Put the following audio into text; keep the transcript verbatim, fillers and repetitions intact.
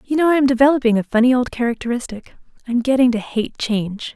You know, I'm developing a funny old characteristic. I'm getting to hate change.